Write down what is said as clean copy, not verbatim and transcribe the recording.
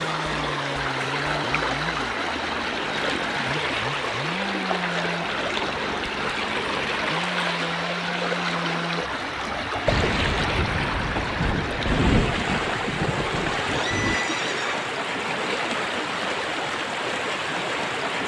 (no speech)